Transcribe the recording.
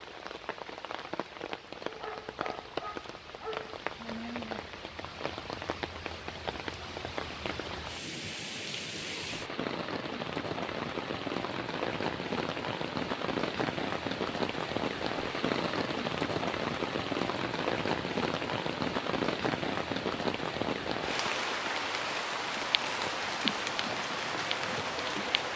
(no speech)